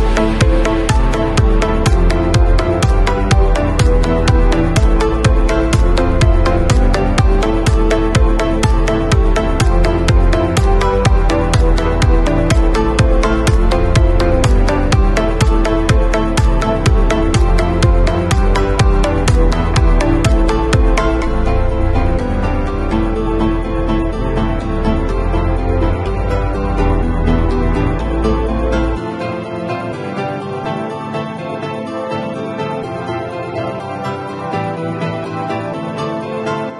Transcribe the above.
(no speech)